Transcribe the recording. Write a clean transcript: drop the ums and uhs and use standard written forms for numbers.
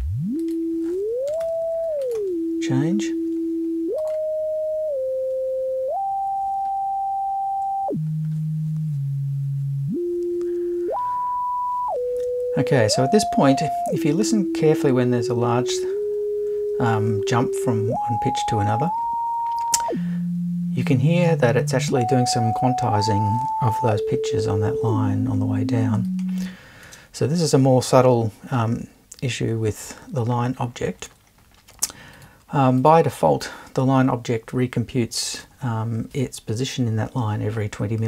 Change. Okay, so at this point, if you listen carefully when there's a large jump from one pitch to another, you can hear that it's actually doing some quantizing of those pitches on that line on the way down. So this is a more subtle issue with the line object. By default, the line object recomputes its position in that line every 20